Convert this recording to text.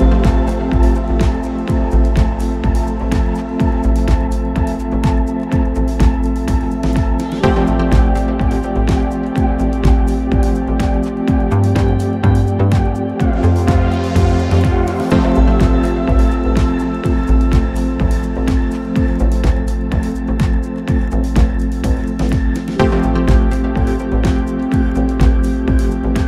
(no speech)